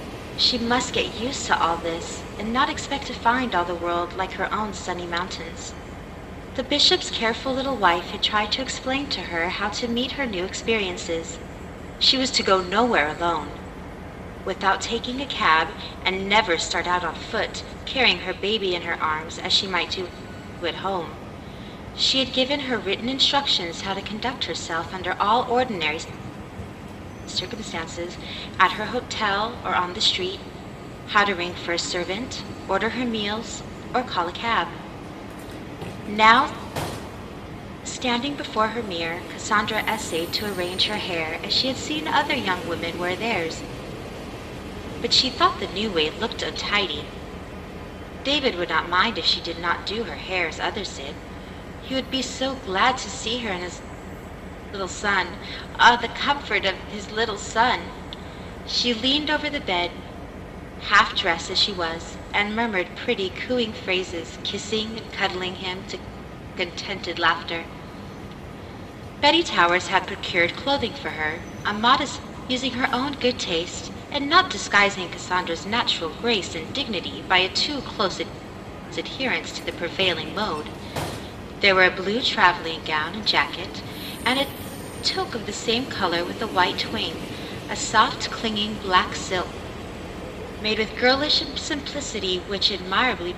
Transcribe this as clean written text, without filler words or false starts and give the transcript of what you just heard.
She must get used to all this and not expect to find all the world like her own sunny mountains. The bishop's careful little wife had tried to explain to her how to meet her new experiences. She was to go nowhere alone. Without taking a cab, and never start out on foot, carrying her baby in her arms as she might do at home. She had given her written instructions how to conduct herself under all ordinary circumstances, at her hotel or on the street, how to ring for a servant, order her meals, or call a cab. Now, standing before her mirror, Cassandra essayed to arrange her hair as she had seen other young women wear theirs. But she thought the new way looked untidy. David would not mind if she did not do her hair as others did. He would be so glad to see her and his little son. The comfort of his little son. She leaned over the bed, half dressed as she was, and murmured pretty cooing phrases, kissing and cuddling him to contented laughter. Betty Towers had procured clothing for her, a modest, using her own good taste, and not disguising Cassandra's natural grace and dignity by a too close adherence to the prevailing mode. There were a blue traveling gown and jacket, and a toque of the same color with a white wing, a soft, clinging black silk, made with girlish simplicity which admirably